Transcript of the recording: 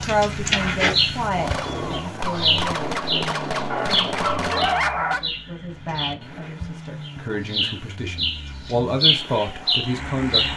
Charles became very quiet with his bag of your sister. Encouraging superstition. While others thought that his conduct